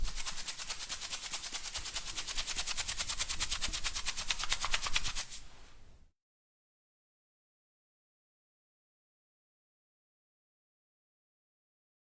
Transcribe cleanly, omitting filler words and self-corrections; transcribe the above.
(no speech)